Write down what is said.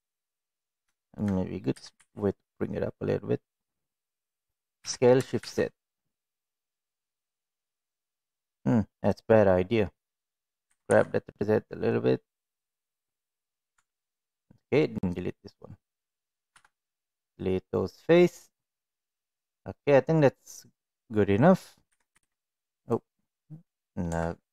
And maybe a good way to bring it up a little bit. Scale, shift, set. That's a bad idea. Grab that preset a little bit. Okay, then delete this one. Delete those face. Okay, I think that's good enough. Oh, and